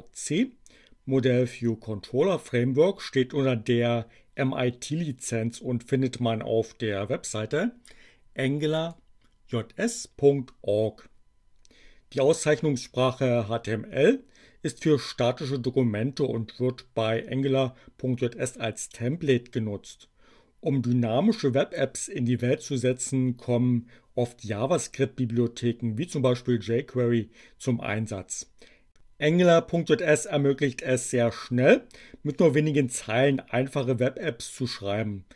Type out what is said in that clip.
C. Model View Controller Framework steht unter der MIT-Lizenz und findet man auf der Webseite angularjs.org. Die Auszeichnungssprache HTML ist für statische Dokumente und wird bei Angular.js als Template genutzt. Um dynamische Web-Apps in die Welt zu setzen, kommen oft JavaScript-Bibliotheken wie zum Beispiel jQuery zum Einsatz. Angular.js ermöglicht es sehr schnell, mit nur wenigen Zeilen einfache Web-Apps zu schreiben.